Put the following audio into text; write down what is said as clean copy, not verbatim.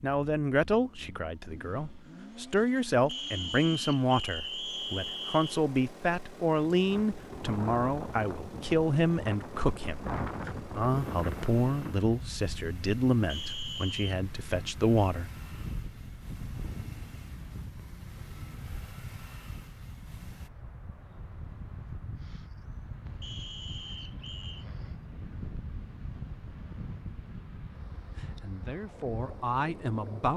"Now then, Gretel," she cried to the girl, "stir yourself and bring some water. Let Hansel be fat or lean, tomorrow I will kill him and cook him." Ah, how the poor little sister did lament when she had to fetch the water. "And therefore I am about